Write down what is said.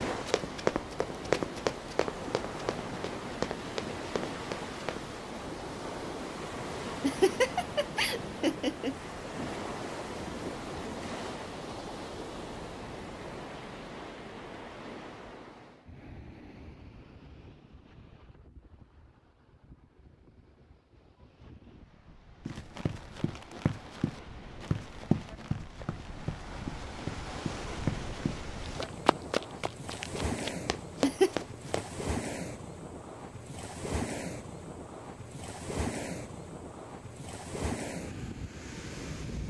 (no speech)